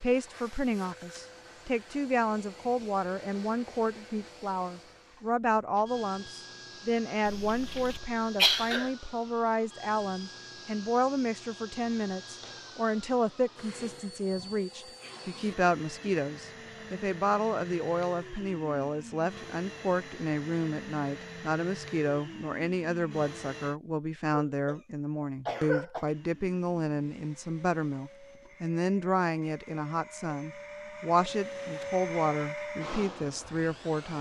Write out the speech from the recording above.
Paste for printing office. Take 2 gallons of cold water and 1 quart of wheat flour. Rub out all the lumps. Then add 1/4 pound of finely pulverized alum and boil the mixture for 10 minutes or until a thick consistency is reached. To keep out mosquitoes, if a bottle of the oil of pennyroyal is left uncorked in a room at night, not a mosquito nor any other bloodsucker will be found there in the morning. By dipping the linen in some buttermilk and then drying it in a hot sun. Wash it in cold water. Repeat this 3 or 4 times.